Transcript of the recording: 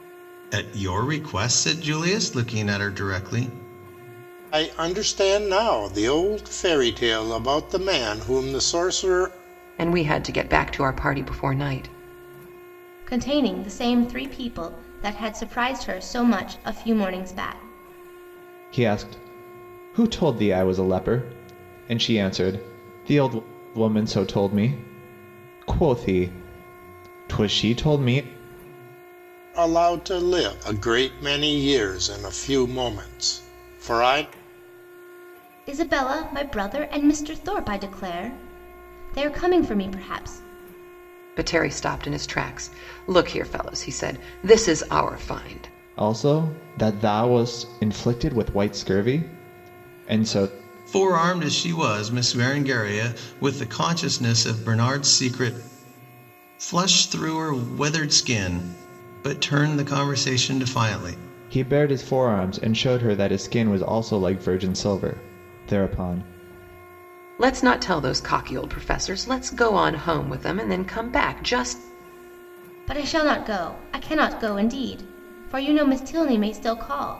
At your request, said Julius, looking at her directly. I understand now the old fairy tale about the man whom the sorcerer... And we had to get back to our party before night. Containing the same 3 people that had surprised her so much a few mornings back. He asked, Who told thee I was a leper? And she answered, The old woman so told me. Quoth he, 'Twas she told me. Allowed to live a great many years in a few moments, for I... Isabella, my brother, and Mr. Thorpe, I declare. They are coming for me, perhaps. But Terry stopped in his tracks. Look here, fellows, he said, this is our find. Also, that thou wast inflicted with white scurvy, and so... Forearmed as she was, Miss Berengaria, with the consciousness of Bernard's secret, flushed through her weathered skin, but turned the conversation defiantly. He bared his forearms and showed her that his skin was also like virgin silver. Thereupon, let's not tell those cocky old professors. Let's go on home with them and then come back, just... But I shall not go. I cannot go, indeed. For you know Miss Tilney may still call.